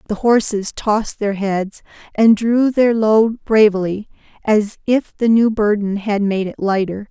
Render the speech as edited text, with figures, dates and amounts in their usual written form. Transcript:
The horses tossed their heads and drew their load bravely, as if the new burden had made it lighter.